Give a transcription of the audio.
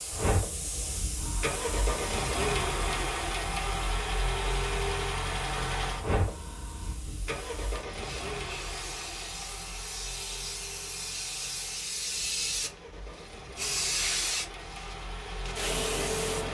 (no speech)